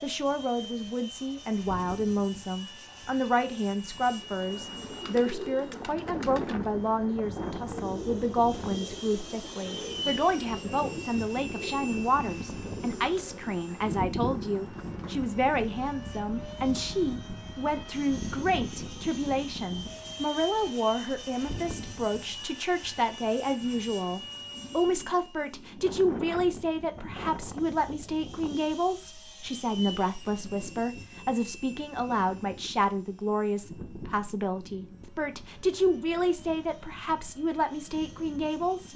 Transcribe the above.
The shore road was woodsy and wild and lonesome. On the right hand scrub firs, their spirits quite unbroken by long years of tussle with the gulf winds, grew thickly. "They're going to have boats on the Lake of Shining Waters, and ice cream, as I told you. She was very handsome, and she went through great tribulation." Marilla wore her amethyst brooch to church that day as usual. "Oh, Miss Cuthbert, did you really say that perhaps you would let me stay at Green Gables?" she said in a breathless whisper, as if speaking aloud might shatter the glorious possibility. "Cuthbert, did you really say that perhaps you would let me stay at Green Gables?"